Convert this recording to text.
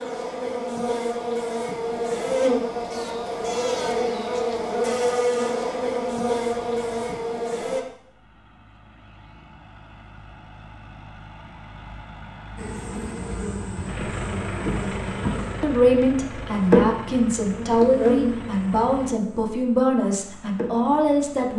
Raiment and napkins and towelry and bowls and perfume burners and all else that